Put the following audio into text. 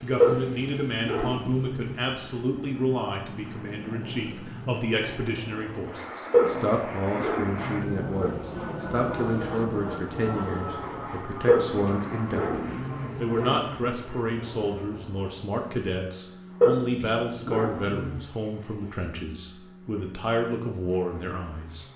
The government needed a man upon whom it could absolutely rely to be commander-in-chief of the expeditionary forces. Stop all spring shooting at once. Stop killing shorebirds for 10 years and protect swans indefinitely. They were not dress parade soldiers nor smart cadets, only battle-scarred veterans home from the trenches, with a tired look of war in their eyes.